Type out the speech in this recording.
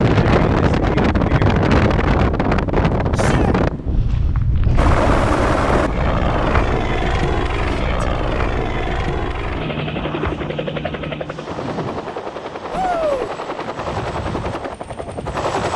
(no speech)